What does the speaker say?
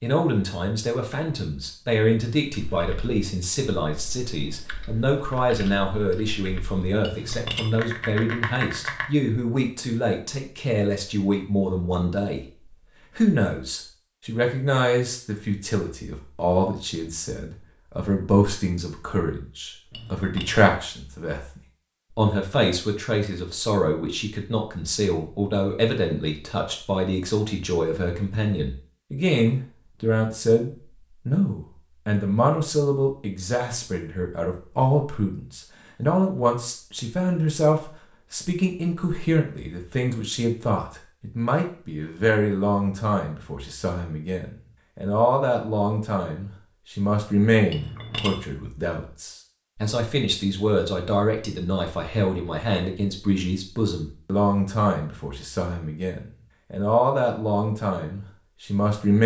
In olden times there were phantoms. They are interdicted by the police in civilized cities, and no cries are now heard issuing from the earth except from those buried in haste. You who weep too late, take care lest you weep more than one day. Who knows? She recognized the futility of all that she had said, of her boastings of courage, of her detractions of Ethne. On her face were traces of sorrow which she could not conceal, although evidently touched by the exalted joy of her companion. Again Durrance said no, and the monosyllable exasperated her out of all prudence, and all at once she found herself speaking incoherently the things which she had thought. It might be a very long time before she saw him again, and all that long time she must remain tortured with doubts. As I finished these words, I directed the knife I held in my hand against Brigitte's bosom. A long time before she saw him again, and all that long time she must remain